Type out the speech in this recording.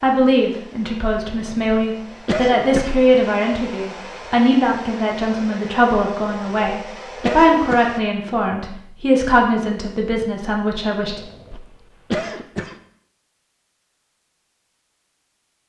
"I believe," interposed Miss Maylie, "that at this period of our interview I need not give that gentleman the trouble of going away. If I am correctly informed, he is cognizant of the business on which I wish to